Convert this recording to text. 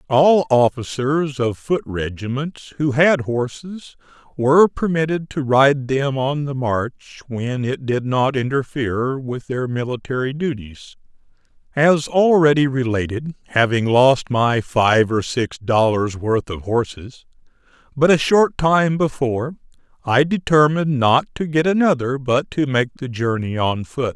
All officers of foot regiments who had horses were permitted to ride them on the march when it did not interfere with their military duties. As already related, having lost my $5 or $6 worth of horses, but a short time before, I determined not to get another, but to make the journey on foot.